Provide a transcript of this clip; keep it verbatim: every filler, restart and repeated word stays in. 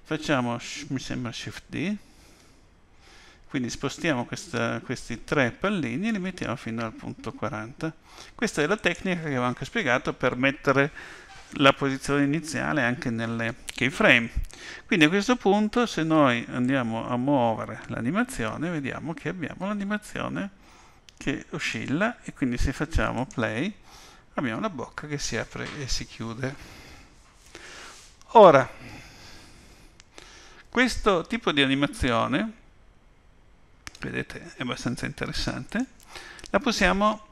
Facciamo, mi sembra Shift D, quindi spostiamo questa, questi tre pallini e li mettiamo fino al punto quaranta. Questa è la tecnica che avevo anche spiegato per mettere la posizione iniziale anche nelle keyframe. Quindi a questo punto, se noi andiamo a muovere l'animazione, vediamo che abbiamo l'animazione che oscilla, e quindi se facciamo play abbiamo la bocca che si apre e si chiude. Ora, questo tipo di animazione, vedete, è abbastanza interessante, la possiamo